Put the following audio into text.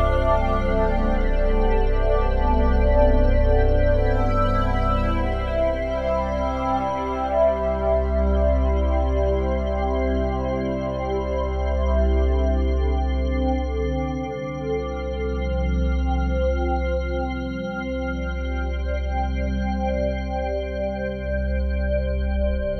(no speech)